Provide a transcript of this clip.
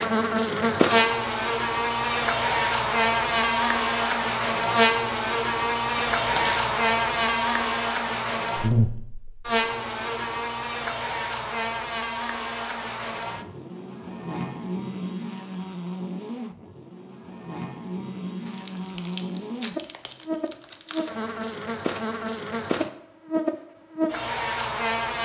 (no speech)